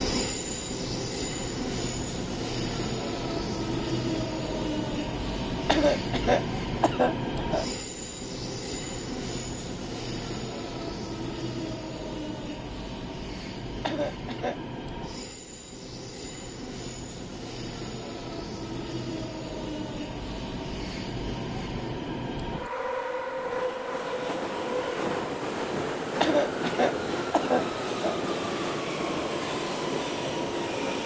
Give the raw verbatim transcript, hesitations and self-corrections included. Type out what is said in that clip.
(no speech)